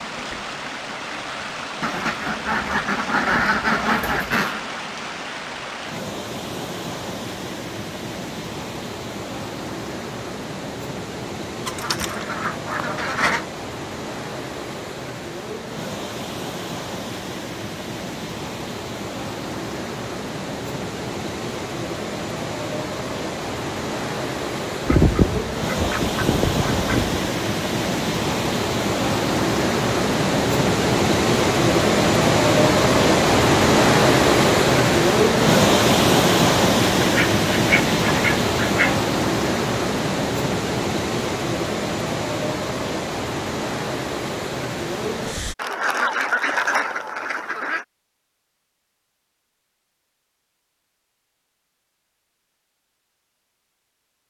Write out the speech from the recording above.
(no speech)